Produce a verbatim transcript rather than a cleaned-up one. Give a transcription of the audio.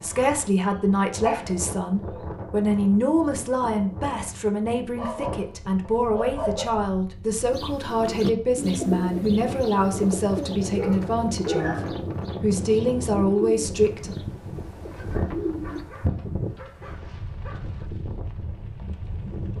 Scarcely had the knight left his son, when an enormous lion burst from a neighbouring thicket and bore away the child. The so-called hard-headed businessman who never allows himself to be taken advantage of, whose dealings are always strict